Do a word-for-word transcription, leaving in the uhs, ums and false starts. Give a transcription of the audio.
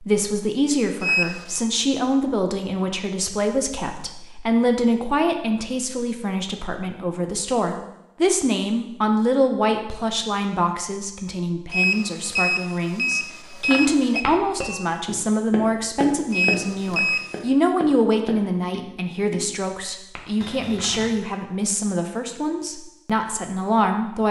This was the easier for her, since she owned the building in which her display was kept and lived in a quiet and tastefully furnished apartment over the store. This name, on little white plush-lined boxes containing pins or sparkling rings, came to mean almost as much as some of the more expensive names in New York. You know when you awaken in the night and hear the strokes, you can't be sure you haven't missed some of the first ones? Not set an alarm, though I